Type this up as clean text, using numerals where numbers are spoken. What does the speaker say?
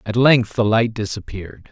At length the light disappeared.